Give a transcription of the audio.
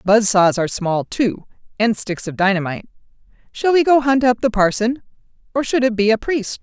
Buzzsaws are small too, and sticks of dynamite. Shall we go hunt up the parson, or should it be a priest?